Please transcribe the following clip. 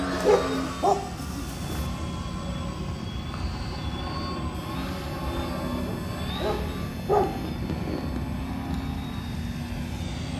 (no speech)